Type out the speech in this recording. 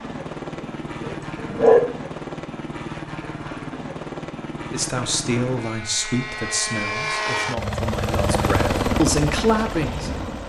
Didst thou steal thy sweet that smells, if not from my love's breath? And clappings!